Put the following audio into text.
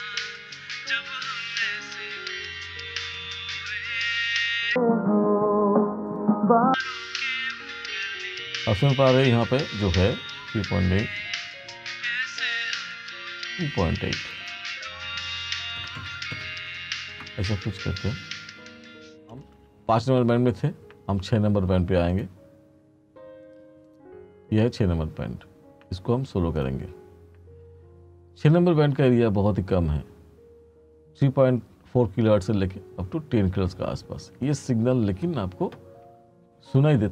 आप सुन पा रहे हैं यहाँ पे जो है 3.8 ऐसा कुछ करते हैं। हम 5 नंबर बैंड में थे, हम 6 नंबर बैंड पे आएंगे। यह है 6 नंबर बैंड, इसको हम सोलो करेंगे। 6 नंबर बैंड का एरिया बहुत ही कम है, 3.4 किलोहर्ट्ज़ से लेके अप टू 10 किलोहर्ट्ज़ के आसपास ये सिग्नल, लेकिन आपको सुनाई देता